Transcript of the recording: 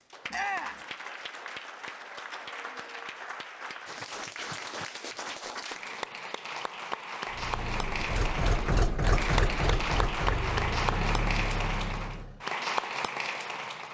(no speech)